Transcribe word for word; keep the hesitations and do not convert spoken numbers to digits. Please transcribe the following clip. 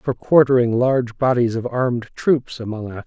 for quartering large bodies of armed troops among a